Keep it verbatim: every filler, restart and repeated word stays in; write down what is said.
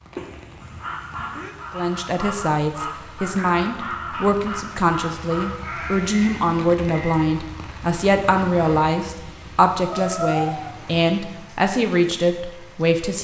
Bruce clenched at his sides, his mind, working subconsciously, urging him onward in a blind, as yet unrealized, objectless way, and, as he reached it, waved his